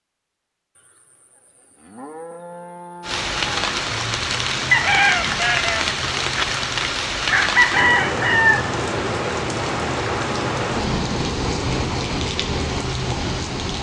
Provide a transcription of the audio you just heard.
(no speech)